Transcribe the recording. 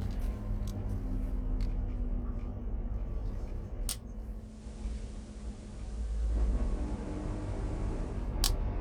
(no speech)